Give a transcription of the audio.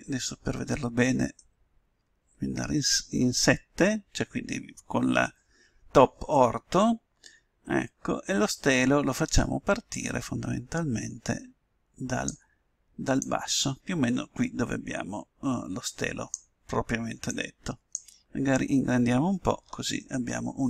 adesso per vederlo bene andare in 7, cioè quindi con la top orto, ecco, e lo stelo lo facciamo partire fondamentalmente dal basso, più o meno qui dove abbiamo lo stelo propriamente detto. Magari ingrandiamo un po', così abbiamo un